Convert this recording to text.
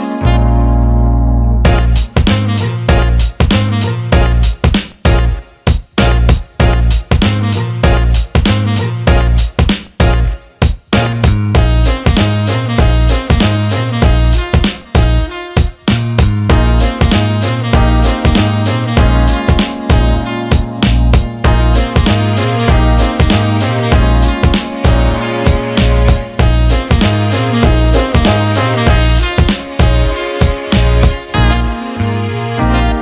(no speech)